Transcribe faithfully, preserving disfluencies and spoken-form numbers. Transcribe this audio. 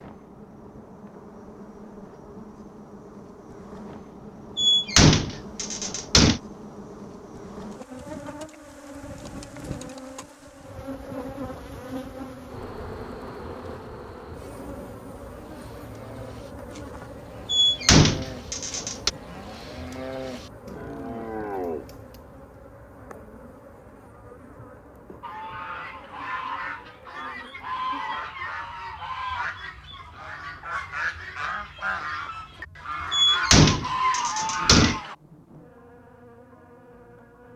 (no speech)